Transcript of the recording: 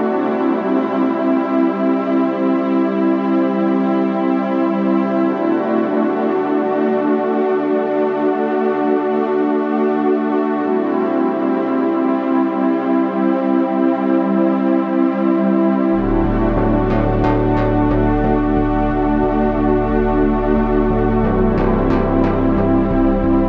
(no speech)